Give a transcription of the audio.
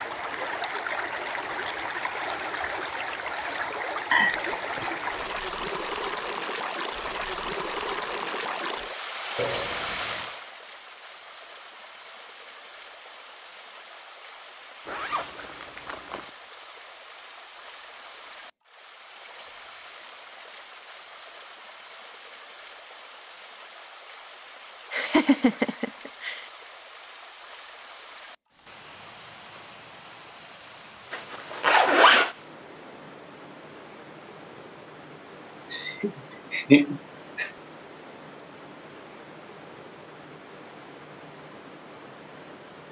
(no speech)